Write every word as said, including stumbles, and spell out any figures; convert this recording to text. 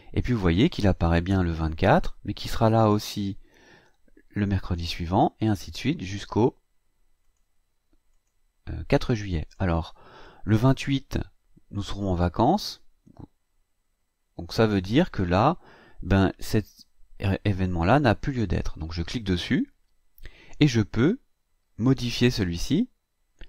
Et puis vous voyez qu'il apparaît bien le vingt-quatre, mais qu'il sera là aussi le mercredi suivant, et ainsi de suite jusqu'au euh, quatre juillet. Alors, le vingt-huit, nous serons en vacances, donc ça veut dire que là, ben, cet événement-là n'a plus lieu d'être. Donc je clique dessus, et je peux modifier celui-ci.